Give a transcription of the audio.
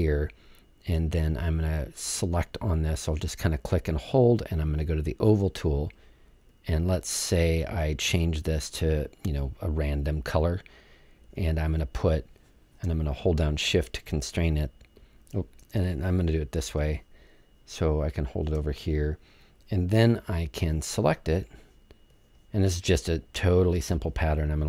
here, and then I'm going to select on this. I'll just kind of click and hold, and I'm going to go to the oval tool, and let's say I change this to, you know, a random color, and I'm going to put, and I'm going to hold down Shift to constrain it. Oh, and then I'm going to do it this way, so I can hold it over here, and then I can select it, and this is just a totally simple pattern. I'm going to